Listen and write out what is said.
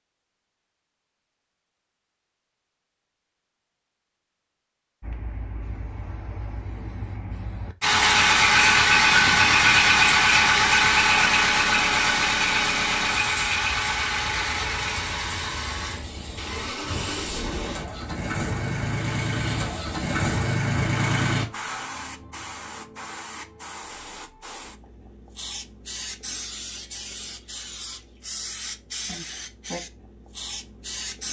Right.